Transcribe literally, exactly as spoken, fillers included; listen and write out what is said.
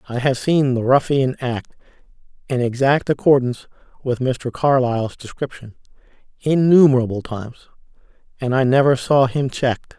I have seen the ruffian act in exact accordance with Mister Carlyle's description innumerable times, and I never saw him checked.